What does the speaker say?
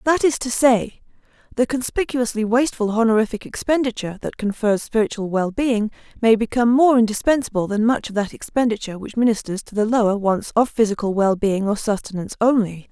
That is to say, the conspicuously wasteful honorific expenditure that confers spiritual well-being may become more indispensable than much of that expenditure which ministers to the lower wants of physical well-being or sustenance only.